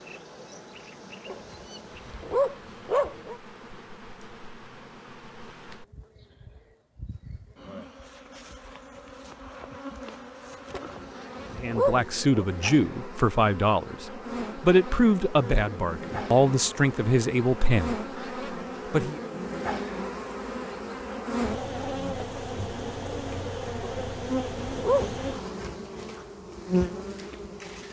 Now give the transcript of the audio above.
And black suit of a Jew for $5. But it proved a bad bargain. All the strength of his able pen. But he...